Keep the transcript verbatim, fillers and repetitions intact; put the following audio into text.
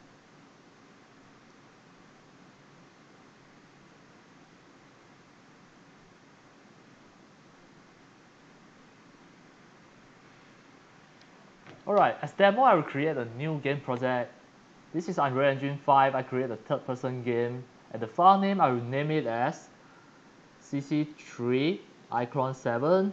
Alright, as demo, I will create a new game project. This is Unreal Engine five. I create a third-person game, and the file name I will name it as C C three Iclone seven